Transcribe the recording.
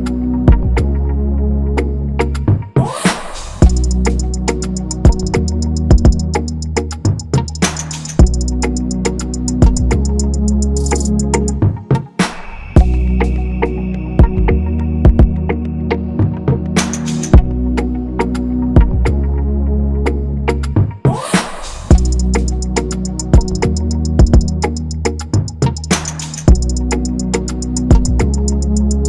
(no speech)